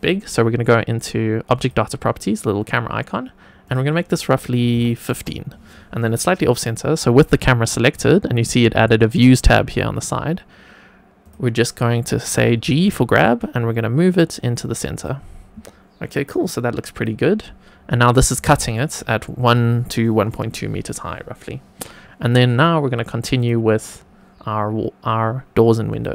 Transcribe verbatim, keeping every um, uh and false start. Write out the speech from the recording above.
big. So we're going to go into Object Data Properties, the little camera icon, and we're going to make this roughly fifteen. And then it's slightly off center. So with the camera selected, and you see it added a Views tab here on the side, we're just going to say G for grab, and we're going to move it into the center. Okay, cool. So that looks pretty good. And now this is cutting it at one to one point two meters high, roughly. And then now we're going to continue with our, our doors and windows.